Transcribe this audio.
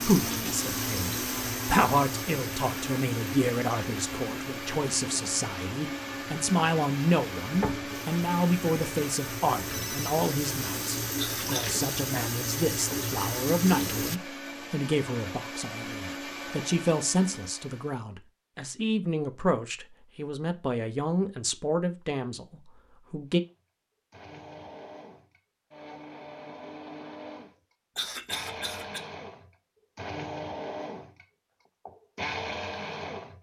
Prudence of him. Thou art ill-taught to remain a year at Arthur's court with choice of society, and smile on no one, and now before the face of Arthur and all his knights, where such a man as this the flower of knighthood. Then he gave her a box on the ear, that she fell senseless to the ground. As evening approached, he was met by a young and sportive damsel, who